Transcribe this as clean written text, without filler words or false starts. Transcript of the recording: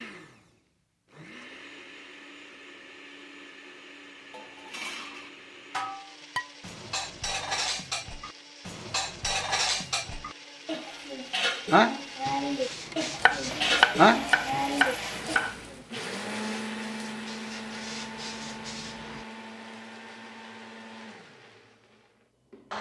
Hah? Hah?